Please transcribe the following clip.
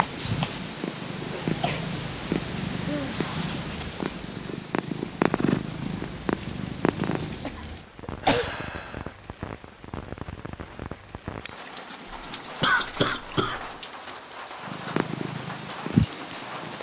(no speech)